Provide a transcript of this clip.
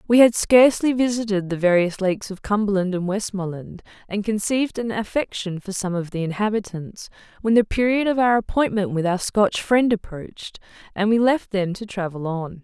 We had scarcely visited the various lakes of Cumberland and Westmoreland, and conceived an affection for some of the inhabitants, when the period of our appointment with our Scotch friend approached, and we left them to travel on.